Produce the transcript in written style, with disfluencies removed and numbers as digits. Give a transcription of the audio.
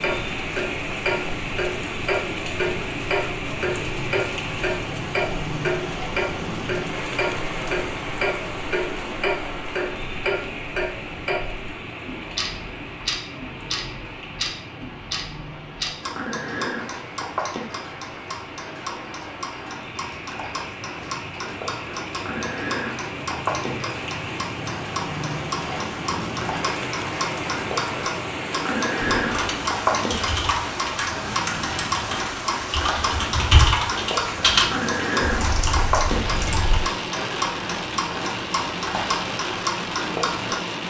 (no speech)